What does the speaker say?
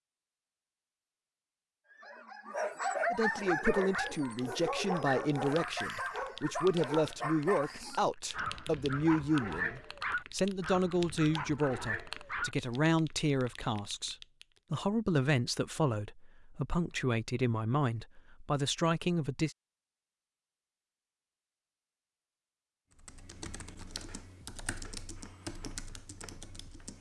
Evidently equivalent to rejection by indirection, which would have left New York out of the new union. Sent the Donegal to Gibraltar to get a round tier of casks. The horrible events that followed are punctuated in my mind by the striking of a